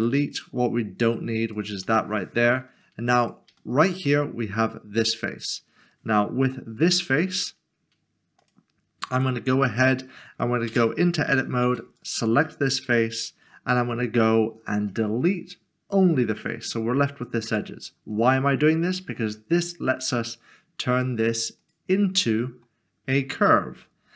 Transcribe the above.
delete what we don't need, which is that right there. And now right here, we have this face. Now with this face, I'm going to go ahead, I'm going to go into edit mode, select this face, and I'm going to go and delete only the face. So we're left with this edges. Why am I doing this? Because this lets us turn this into a curve.